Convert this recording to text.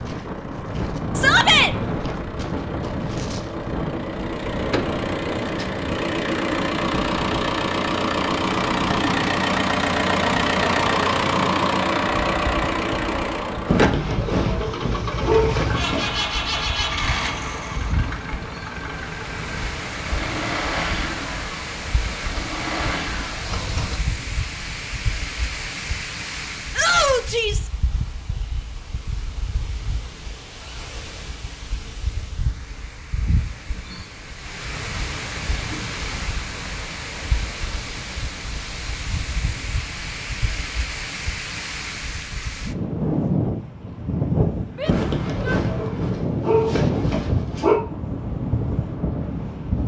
Stop it! Jeez!